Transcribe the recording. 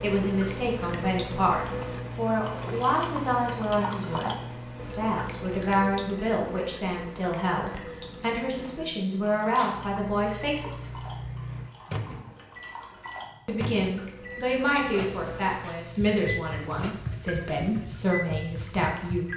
It was a mistake on Ben's part, for while his eyes were on his work, Babs were devouring the bill which Sam still held, and her suspicions were aroused by the boys' faces. "To begin, they might do for a fat boy if Smithers wanted one," said Ben, surveying the stout youth.